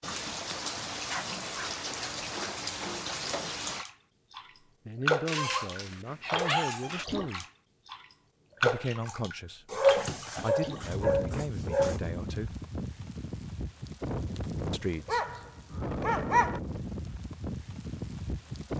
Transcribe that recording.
And in doing so, knocked my head with a spoon. I became unconscious. I didn't know what became of me for a day or two. Streets.